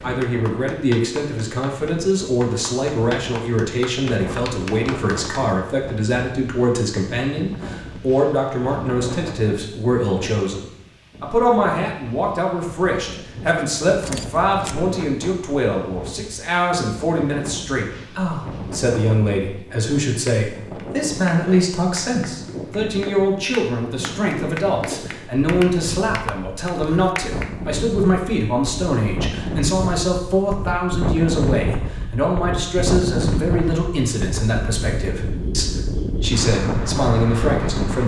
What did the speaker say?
Either he regretted the extent of his confidences, or the slight irrational irritation that he felt in waiting for his car affected his attitude towards his companion, or Dr. Martineau's tentatives were ill-chosen. I put on my hat and walked out refreshed, having slept from 5:20 until 12, or 6 hours and 40 minutes straight. "Oh," said the young lady, as who should say, "This man at least talks sense." 13-year-old children with the strength of adults, and no one to slap them or tell them not to. I stood with my feet upon the Stone Age, and saw myself 4,000 years away, and all my distresses as very little incidents in that perspective, she said, smiling in the frankest and friendliest